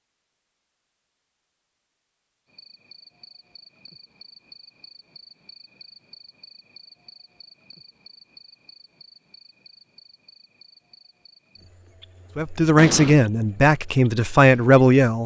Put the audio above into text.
Swept through the ranks again, and back came the defiant rebel yell.